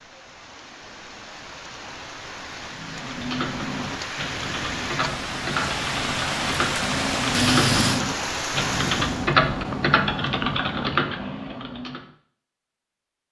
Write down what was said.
(no speech)